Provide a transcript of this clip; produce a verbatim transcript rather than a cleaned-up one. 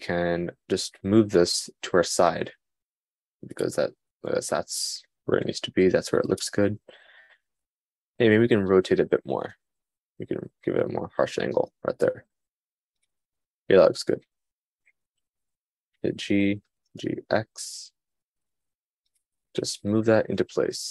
can just move this to our side because that that's where it needs to be. That's where it looks good. Hey, maybe we can rotate it a bit more. We can give it a more harsh angle right there. Yeah, that looks good. Hit G, G, X. Just move that into place.